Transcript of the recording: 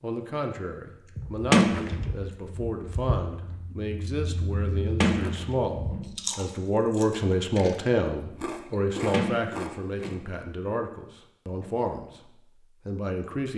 On the contrary, monopoly, as before defined, may exist where the industry is small, as the waterworks in a small town, or a small factory for making patented articles on farms, and by increasing